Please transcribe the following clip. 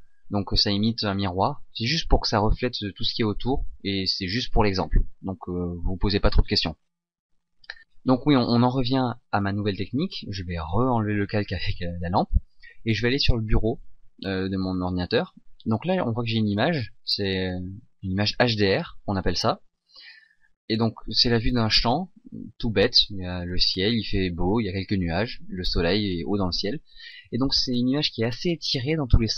Donc ça imite un miroir. C'est juste pour que ça reflète tout ce qui est autour, et c'est juste pour l'exemple. Donc vous posez pas trop de questions. Donc oui, on en revient à ma nouvelle technique. Je vais re-enlever le calque avec la lampe, et je vais aller sur le bureau de mon ordinateur. Donc là, on voit que j'ai une image, c'est une image HDR, on appelle ça. Et donc c'est la vue d'un champ, tout bête. Il y a le ciel, il fait beau, il y a quelques nuages, le soleil est haut dans le ciel. Et donc c'est une image qui est assez étirée dans tous les sens.